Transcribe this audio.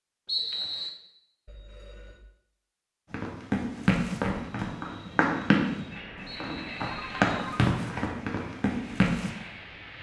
(no speech)